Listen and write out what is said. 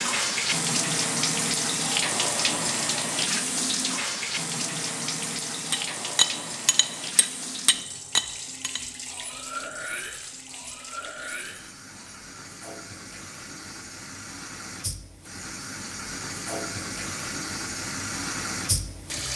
(no speech)